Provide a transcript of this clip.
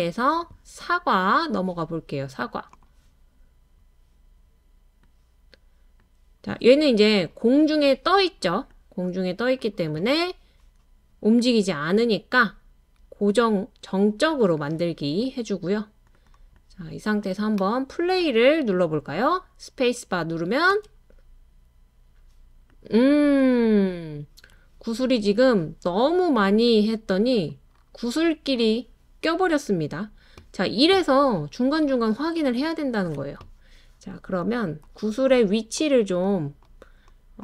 그래서 사과 넘어가 볼게요. 사과. 자, 얘는 이제 공중에 떠 있죠. 공중에 떠 있기 때문에 움직이지 않으니까 정적으로 만들기 해주고요. 자, 이 상태에서 한번 플레이를 눌러볼까요? 스페이스바 누르면 구슬이 지금 너무 많이 했더니 구슬끼리 껴버렸습니다. 자, 이래서 중간중간 확인을 해야 된다는 거예요. 자, 그러면 구슬의 위치를 좀